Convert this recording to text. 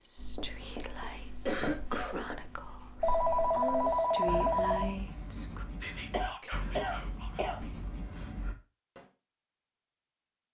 Streetlight Chronicles. Streetlight.